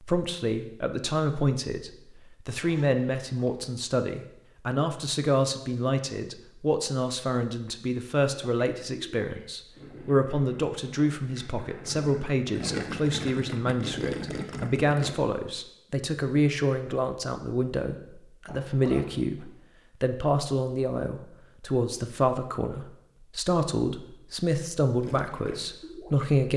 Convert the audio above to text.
Promptly, at the time appointed, the three men met in Watson's study, and after cigars had been lighted, Watson asked Farrington to be the first to relate his experience, whereupon the doctor drew from his pocket several pages of closely written manuscript and began as follows. They took a reassuring glance out the window at the familiar cube, then passed along the aisle towards the farther corner. Startled, Smith stumbled backwards, knocking against